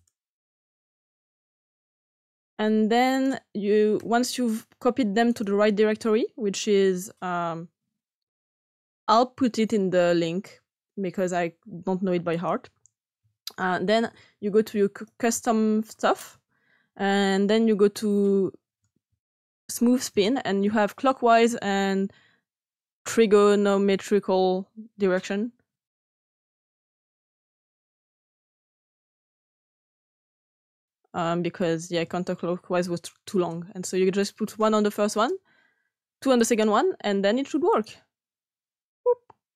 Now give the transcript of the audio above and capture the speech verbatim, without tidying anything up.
And then you, once you've copied them to the right directory, which is, um, I'll put it in the link because I don't know it by heart. Uh, then you go to your custom stuff, and then you go to smooth spin, and you have clockwise and trigonometrical direction. Um, because yeah, counterclockwise was too long, and so you just put one on the first one, two on the second one, and then it should work. Whoop.